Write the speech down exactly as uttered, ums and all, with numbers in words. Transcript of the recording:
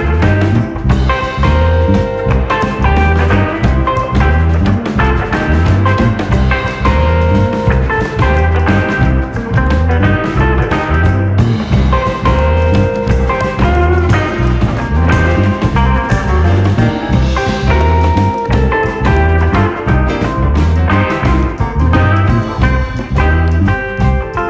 (no speech)